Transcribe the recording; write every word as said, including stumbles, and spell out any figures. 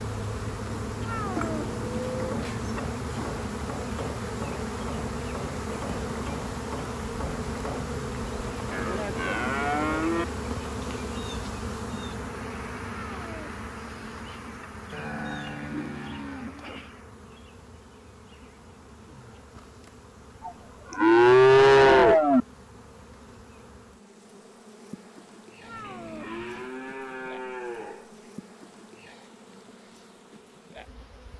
(no speech)